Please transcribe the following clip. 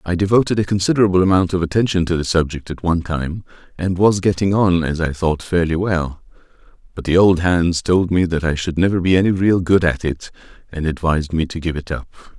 I devoted a considerable amount of attention to the subject at one time, and was getting on, as I thought, fairly well. But the old hands told me that I should never be any real good at it, and advised me to give it up.